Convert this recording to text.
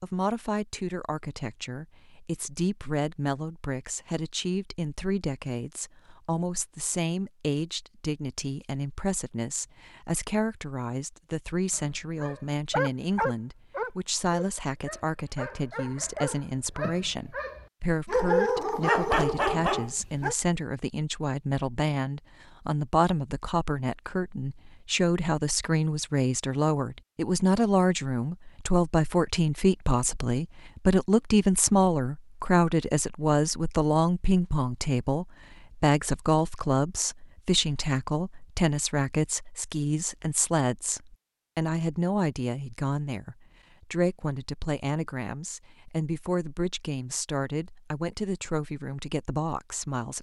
of modified Tudor architecture, its deep red mellowed bricks had achieved in 3 decades almost the same aged dignity and impressiveness as characterized the 3-century-old mansion in England which Silas Hackett's architect had used as an inspiration. A pair of curved, nickel-plated catches in the center of the inch-wide metal band on the bottom of the copper net curtain showed how the screen was raised or lowered. It was not a large room, 12 by 14 feet possibly, but it looked even smaller, crowded as it was with the long ping-pong table, bags of golf clubs, fishing tackle, tennis rackets, skis, and sleds. And I had no idea he'd gone there. Drake wanted to play anagrams, and before the bridge games started, I went to the trophy room to get the box, Miles